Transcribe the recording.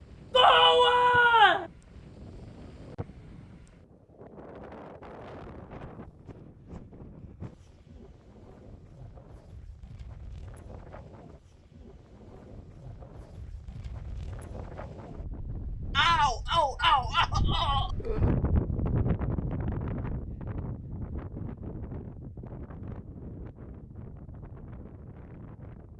Boa! Au, au, au, au, au.